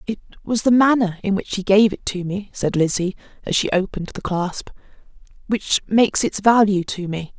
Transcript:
"It was the manner in which he gave it to me," said Lizzie, as she opened the clasp, "which makes its value to me.